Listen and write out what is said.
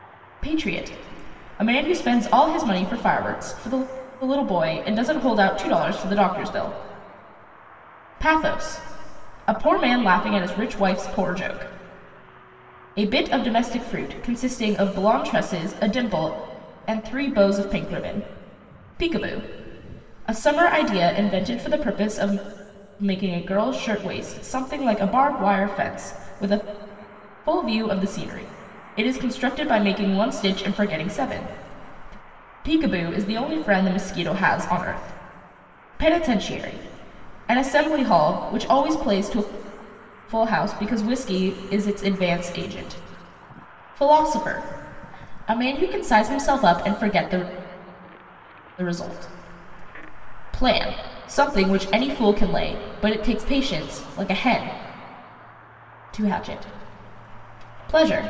Patriot. A man who spends all his money for fireworks for the little boy and doesn't hold out $2 for the doctor's bill. Pathos. A poor man laughing at his rich wife's poor joke. A bit of domestic fruit consisting of blonde tresses, a dimple, and 3 bows of pink ribbon. Peekaboo. A summer idea invented for the purpose of making a girl's shirtwaist something like a barbed wire fence with a full view of the scenery. It is constructed by making 1 stitch and forgetting 7. Peekaboo is the only friend the mosquito has on Earth. Penitentiary. An assembly hall which always plays to a full house because whiskey is its advance agent. Philosopher. A man who can size himself up and forget the result. Plan. Something which any fool can lay, but it takes patience, like a hen, to hatch it. Pleasure.